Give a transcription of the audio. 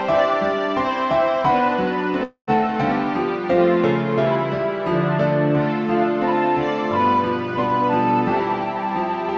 (no speech)